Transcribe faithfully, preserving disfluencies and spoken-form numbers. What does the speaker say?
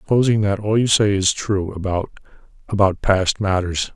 Supposing that all you say is true about, about past matters.